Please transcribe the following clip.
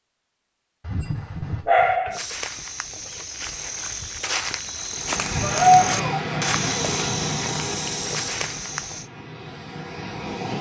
(no speech)